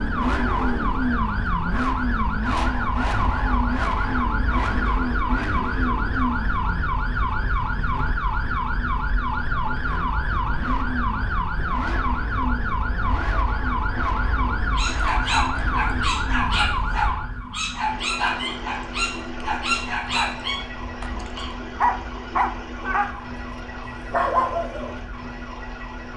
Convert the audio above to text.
(no speech)